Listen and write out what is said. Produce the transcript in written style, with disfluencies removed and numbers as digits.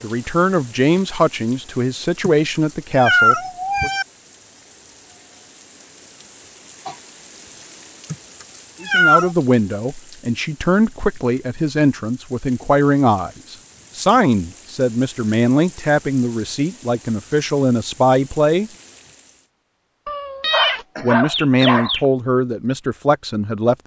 The return of James Hutchings to his situation at the castle was gazing out of the window, and she turned quickly at his entrance with inquiring eyes. "Sign," said Mr. Manley, tapping the receipt like an official in a spy play. When Mr. Manley told her that Mr. Flexen had left